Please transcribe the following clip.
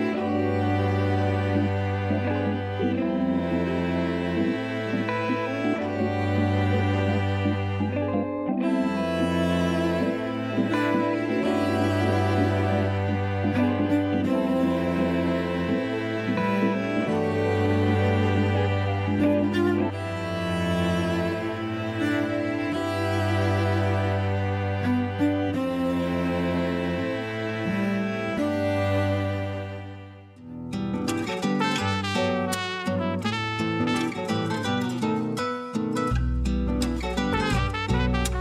(no speech)